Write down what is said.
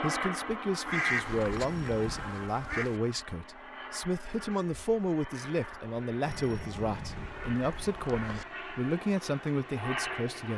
His conspicuous features were a long nose and a light yellow waistcoat. Smith hit him on the former with his left and on the latter with his right. In the opposite corner, we're looking at something with their heads close together.